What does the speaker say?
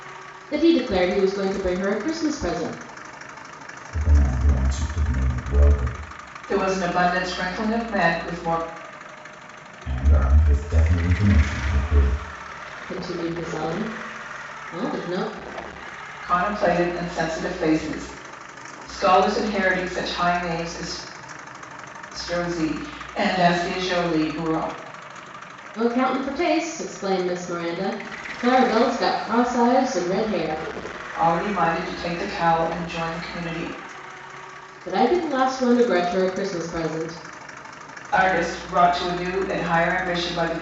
that he declared he was going to bring her a Christmas present. There was an abundant sprinkling of men with more. And with definite information. Continued Miss Ellen. Well, there's no. Contemplated and sensitive faces. Scholars inheriting such high names as Strozzi and Assia Jolie, who were all. No accounting for tastes, explained Miss Miranda. Clarabelle's got cross eyes and red hair. Already minded to take the cowl and join the community. But I'd be the last one to grudge her a Christmas present. Artist brought to a new and higher ambition by the